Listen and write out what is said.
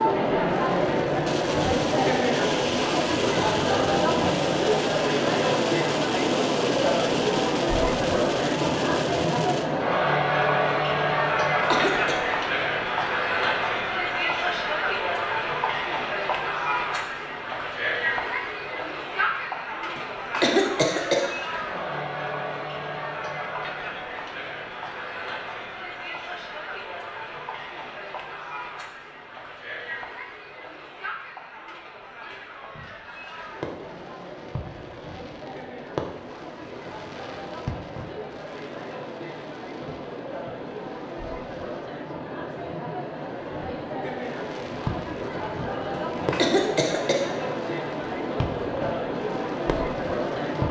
(no speech)